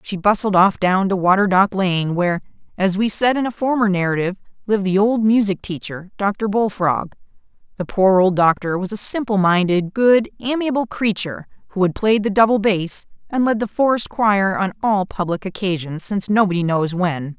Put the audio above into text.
She bustled off down to Waterdock Lane where, as we said in a former narrative, lived the old music teacher, Dr. Bullfrog. The poor old doctor was a simple-minded, good, amiable creature who had played the double bass and led the forest choir on all public occasions since nobody knows when.